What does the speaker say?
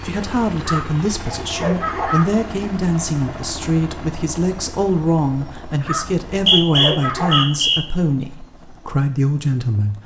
She had hardly taken this position when there came dancing up the street, with his legs all wrong and his head everywhere by turns, a pony. Cried the old gentleman.